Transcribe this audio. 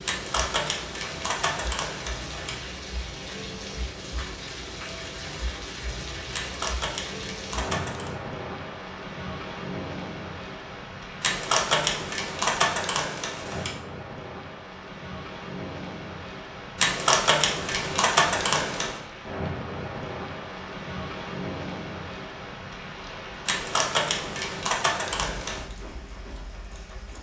(no speech)